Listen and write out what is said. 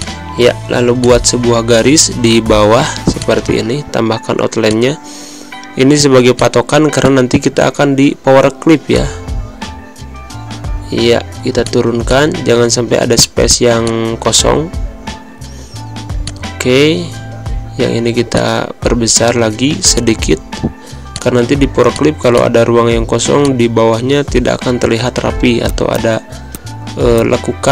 ya. Lalu buat sebuah garis di bawah seperti ini, tambahkan outline-nya. Ini sebagai patokan karena nanti kita akan di power clip ya. Iya, kita turunkan, jangan sampai ada space yang kosong. Oke, yang ini kita perbesar lagi sedikit, karena nanti di power clip kalau ada ruang yang kosong di bawahnya tidak akan terlihat rapi atau ada lekukan